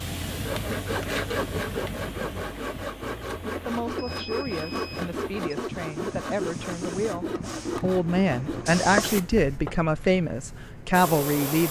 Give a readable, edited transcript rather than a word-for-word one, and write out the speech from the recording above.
The most luxurious and the speediest train that ever turned the wheel. Old man, and actually did become a famous cavalry leader.